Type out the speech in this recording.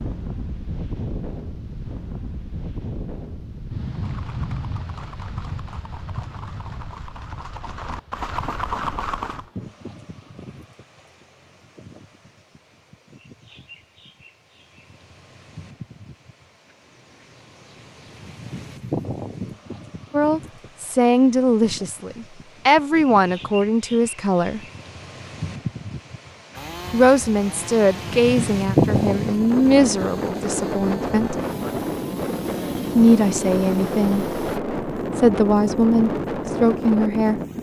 World sang deliciously, everyone according to his color. Rosamond stood gazing after him in miserable disappointment. "Need I say anything?" said the wise woman, stroking her hair.